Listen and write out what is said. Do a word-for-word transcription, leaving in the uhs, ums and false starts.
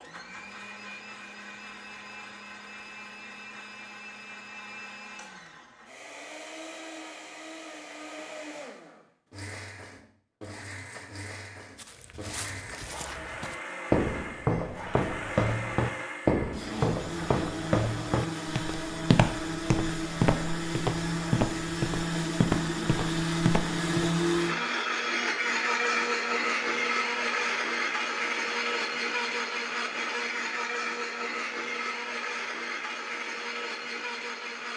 (no speech)